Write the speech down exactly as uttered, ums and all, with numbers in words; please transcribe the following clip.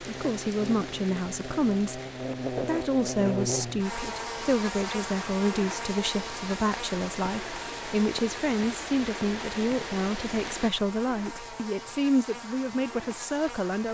Of course he ruled much in the House of Commons, but that also was stupid. Silverbridge was therefore reduced to the shifts of a bachelor's life, in which his friends seemed to think that he ought now to take special delight. It seems that we have made but a circle and